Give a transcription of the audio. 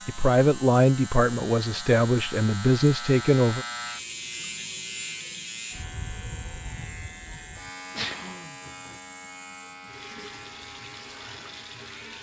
A private line department was established and the business taken over.